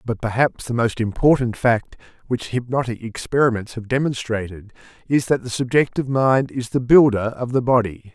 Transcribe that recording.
But perhaps the most important fact which hypnotic experiments have demonstrated is that the subjective mind is the builder of the body.